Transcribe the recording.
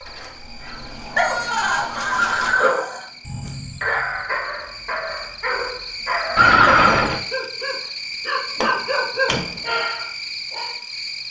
(no speech)